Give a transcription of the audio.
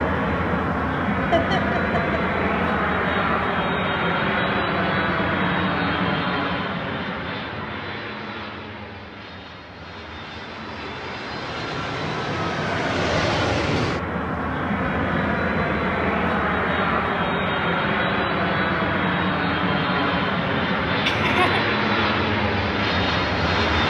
(no speech)